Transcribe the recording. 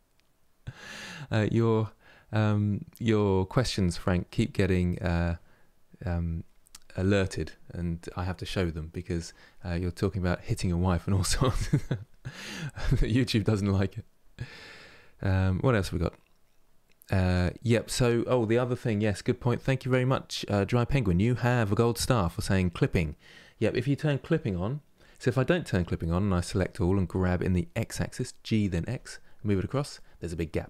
Your questions, Frank, keep getting alerted, and I have to show them because you're talking about hitting a wife and all sorts. YouTube doesn't like it. What else have we got? Yep, so, the other thing, yes, good point. Thank you very much, Dry Penguin. You have a gold star for saying clipping. Yep, if you turn clipping on, so if I don't turn clipping on and I select all and grab in the X-axis, G then X, move it across, there's a big gap.